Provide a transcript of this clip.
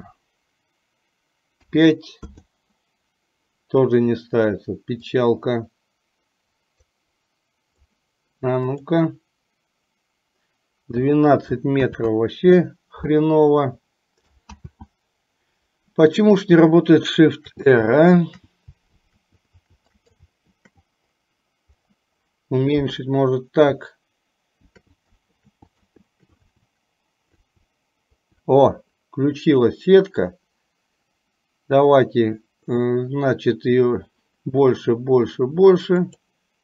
5. Тоже не ставится. Печалка. А ну-ка. 12 метров вообще хреново. Почему ж не работает Shift-R, а? Уменьшить может так. О, включилась сетка. Давайте, значит, ее больше.